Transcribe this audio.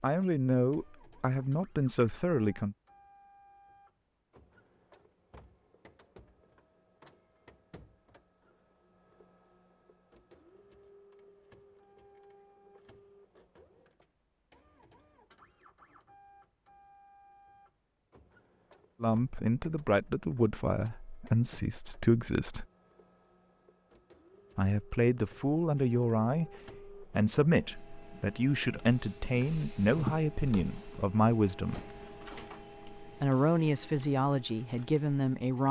I only know I have not been so thoroughly lump into the bright little wood fire and ceased to exist. I have played the fool under your eye, and submit that you should entertain no high opinion of my wisdom. An erroneous physiology had given them a wrong